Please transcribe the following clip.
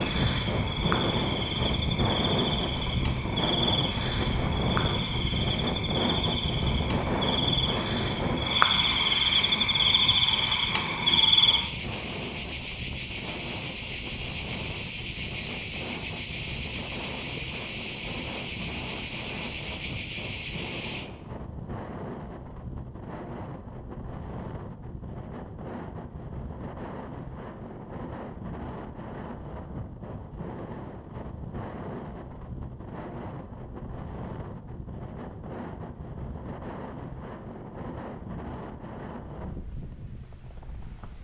(no speech)